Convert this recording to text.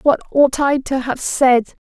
What ought I to have said?